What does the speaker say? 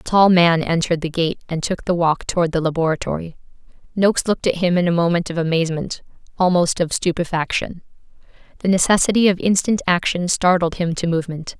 tall man entered the gate and took the walk toward the laboratory. Noakes looked at him in a moment of amazement, almost of stupefaction. The necessity of instant action startled him to movement.